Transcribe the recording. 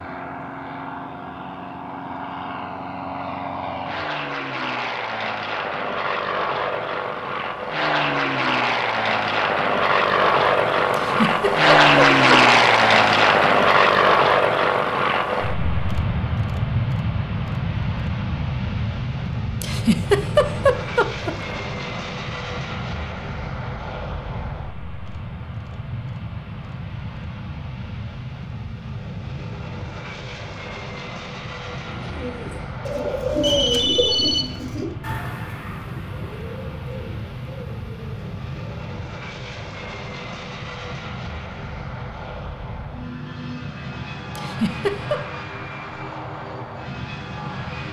(no speech)